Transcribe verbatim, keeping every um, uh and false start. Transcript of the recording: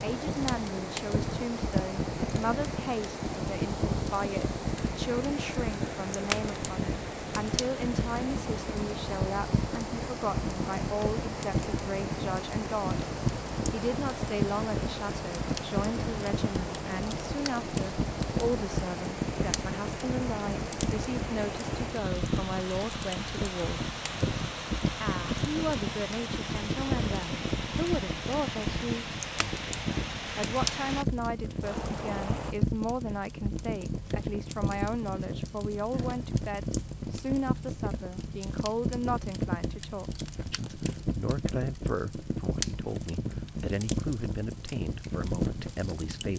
Aged nuns show his tombstone, mothers haste with their infants by it, children shrink from the name upon it, until in timeless history shall lapse and be forgotten by all except the great Judge and God. He did not stay long at the chateau, but joined his regiment, and, soon after, all the servants, except my husband and I, received notice to go, for my lord went to the war. Ah, he was a good-natured gentleman, then. Who would have thought that he At what time of night it first began is more than I can say, at least from my own knowledge, for we all went to bed soon after supper, being cold and not inclined to talk. Nor could I infer, from what he told me, that any clue had been obtained for a moment to Emily's fate.